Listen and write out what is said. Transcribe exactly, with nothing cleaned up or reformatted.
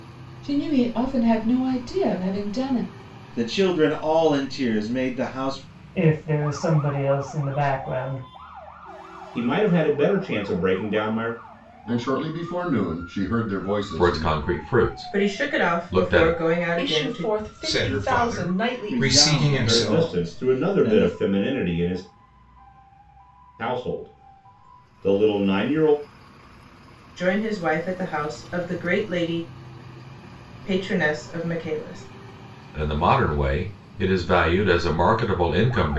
She knew he often had no idea of having done it. The children, all in tears, made the house... If there was somebody else in the background. He might have had a better chance of breaking down my... And shortly before noon, she heard their voices. For its concrete fruits. But he shook it off Looked before going out again to... forth fifty thousand nightly... Receding himself. Through another bit of femininity in his household. The little nine-year-old... joined his wife at the house of the great lady, patroness of Michaelis. In the modern way, it is valued as a marketable income